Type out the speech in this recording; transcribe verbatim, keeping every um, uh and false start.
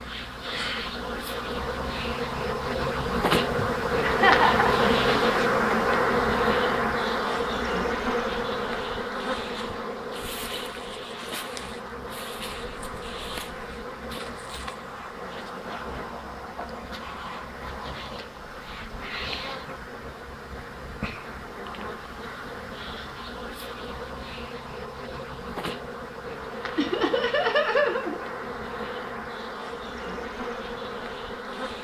(no speech)